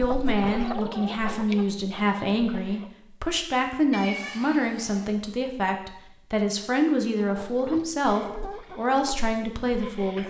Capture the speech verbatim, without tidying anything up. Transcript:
The old man, looking half amused and half angry, pushed back the knife, muttering something to the effect that his friend was either a fool himself, or else trying to play the fool with him.